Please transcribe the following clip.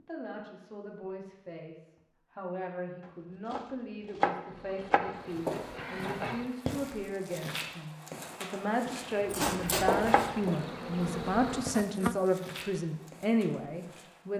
The latter saw the boy's face. However, he could not believe it was the face of the thief and refused to appear against him. But the magistrate was in a bad humour and was about to sentence Oliver to prison anyway,